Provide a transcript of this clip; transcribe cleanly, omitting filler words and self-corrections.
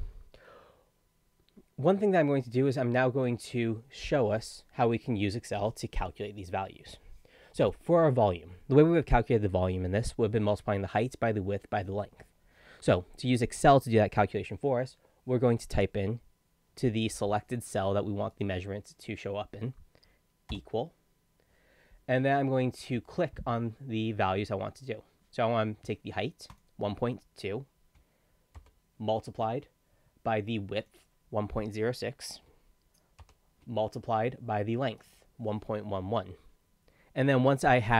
One thing that I'm going to do is I'm now going to show us how we can use Excel to calculate these values. So for our volume, the way we would have calculated the volume in this would have been multiplying the height by the width by the length. So to use Excel to do that calculation for us, we're going to type in to the selected cell that we want the measurements to show up in, equal. And then I'm going to click on the values I want to do. So I want to take the height, 1.2, multiplied by the width, 1.06, multiplied by the length, 1.11. And then once I have